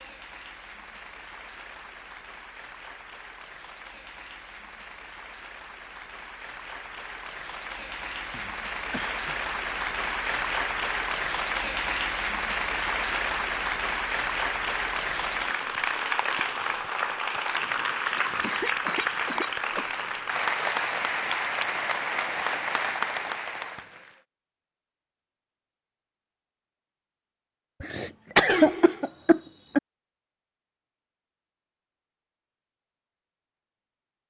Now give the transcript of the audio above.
(no speech)